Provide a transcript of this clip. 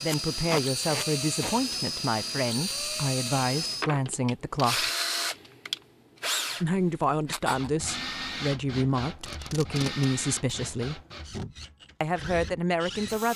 Then prepare yourself for a disappointment, my friend, I advised, glancing at the clock. I'm hanged if I understand this, Reggie remarked, looking at me suspiciously. I have heard that Americans are rather